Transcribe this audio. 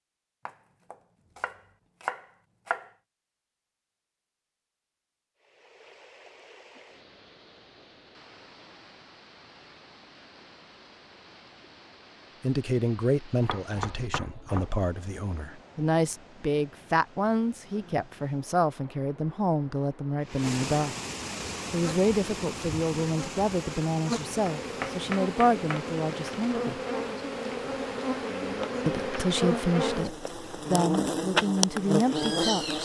indicating great mental agitation on the part of the owner. The nice, big, fat ones he kept for himself and carried them home to let them ripen in the dark. It was very difficult for the old woman to gather the bananas herself, so she made a bargain with the largest monkey until she had finished it. Then, looking into the empty cup,